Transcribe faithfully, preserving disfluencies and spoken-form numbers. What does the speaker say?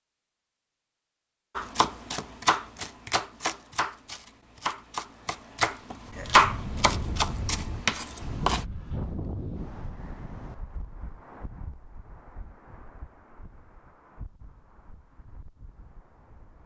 (no speech)